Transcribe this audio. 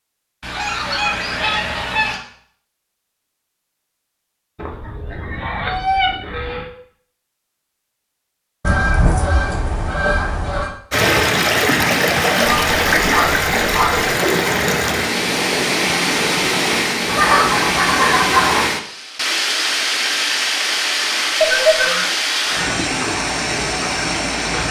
(no speech)